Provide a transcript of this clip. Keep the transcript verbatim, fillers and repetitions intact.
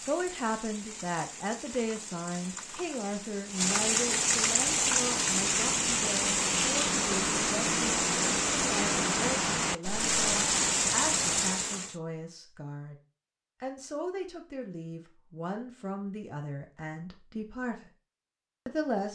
So it happened that, at the day assigned, King Arthur knighted Sir Lancelot might not be there before the justice and led Sir Lancelot as the Castle Joyous guard. And so they took their leave one from the other and departed. Nevertheless,